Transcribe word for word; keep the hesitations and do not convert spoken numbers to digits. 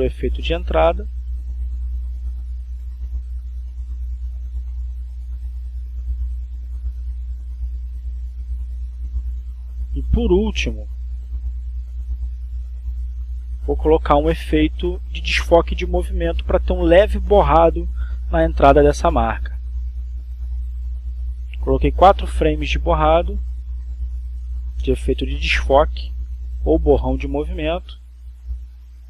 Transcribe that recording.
o efeito de entrada. E por último, vou colocar um efeito de desfoque de movimento para ter um leve borrado na entrada dessa marca. Coloquei quatro frames de borrado, de efeito de desfoque ou borrão de movimento.